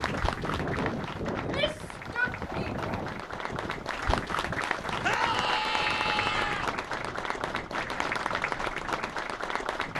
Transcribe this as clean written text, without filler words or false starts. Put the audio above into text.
(no speech)